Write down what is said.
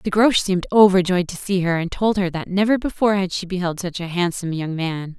The Groac'h seemed overjoyed to see her and told her that never before had she beheld such a handsome young man.